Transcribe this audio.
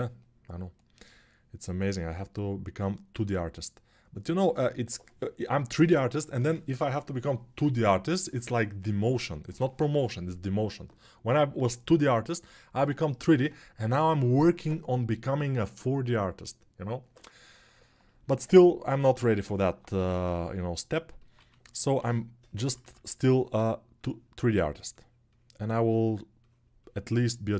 I know. It's amazing. I have to become 2D artist. But you know, I'm 3D artist, and then if I have to become 2D artist, it's like demotion. It's not promotion, it's demotion. When I was 2D artist, I become 3D, and now I'm working on becoming a 4D artist, you know. But still, I'm not ready for that, you know, step. So I'm just still a 3D artist, and I will at least be a